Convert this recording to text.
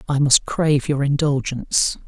I must crave your indulgence.